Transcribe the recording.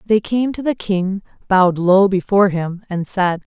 They came to the king, bowed low before him, and said,